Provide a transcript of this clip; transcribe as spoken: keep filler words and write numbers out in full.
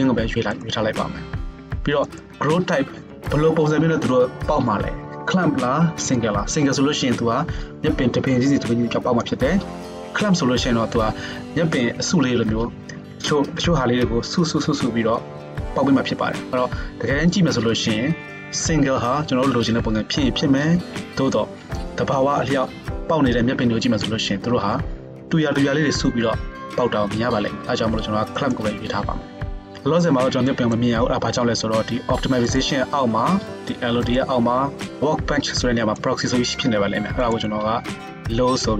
ကပဲရွေးလိုက်ရွေးထားလိုက်ပါမယ်ပြီးတော့ growth type ဘယ်လိုပုံစံမျိုးနဲ့သူတို့ပေါက်မှာလဲ clump လား single လား single ဆိုလို့ရှိရင်သူကညပင်တစ်ပင်ကြီးစီတစ်ပင်ကြီးကြောက်ပေါက်မှာဖြစ်တယ် clump ဆိုလို့ရှိရင်တော့သူကညပင်အစုလေးလိုမျိုးချို့ချို့ဟာလေးတွေကိုဆူဆူဆူဆူပြီးတော့ပေါက်ပေးမှာဖြစ်ပါတယ်အဲ့တော့တကယ်တမ်းကြည့်မယ်ဆိုလို့ရှိရင် single ဟာကျွန်တော်တို့လိုချင်တဲ့ပုံစံဖြစ်ရင်ဖြစ်မယ်သို့တော့တဘာဝအလျောက်ပေါက်နေတဲ့မျက်ပင်တွေကိုကြည့်မယ်ဆိုလို့ရှိရင်တို့ဟာတူရတူရလေးတွေစုပြီးတော့ပေါက်တောင်မြင်ရပါလိမ့်အဲကြောင့်မလို့ကျွန်တော်က clump ကိုပဲရွေးထားပါမယ်လောဆယ်မှာတော့ကျွန်တော်မျက်ပင်မမြင်ရဘူးအဲဘာကြောင့်လဲဆိုတော့ဒီ optimization ရဲ့အောက်မှာဒီ L O D ရဲ့အောက်မှာ workbench ဆိုတဲ့နေရာမှာ proxy ဆိုပြီးဖြစ်နေပါလိမ့်မယ်အဲဒါကိုကျွန်တော်က low ဆို